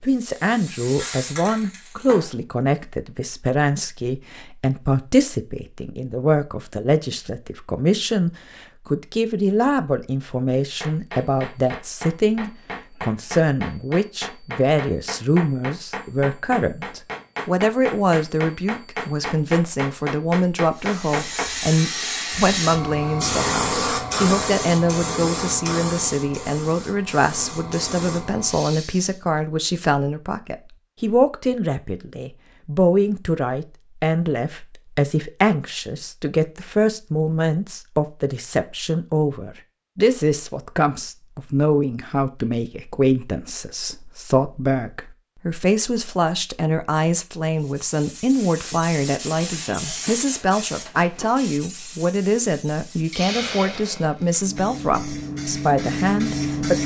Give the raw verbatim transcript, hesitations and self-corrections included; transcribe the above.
Prince Andrew, as one closely connected with Speransky and participating in the work of the Legislative Commission, could give reliable information about that sitting, concerning which various rumors were current. Whatever it was, the rebuke was convincing, for the woman dropped her hoe and went mumbling into the house. He hoped that Anna would go to see her in the city, and wrote her address with the stub of a pencil on a piece of card which she found in her pocket. He walked in rapidly, bowing to right and left, as if anxious to get the first moments of the reception over. "This is what comes of knowing how to make acquaintances," thought Berg. Her face was flushed, and her eyes flamed with some inward fire that lighted them. "Missus Belthrop, I tell you what it is, Edna, you can't afford to snub Missus Belthrop." By the hand, a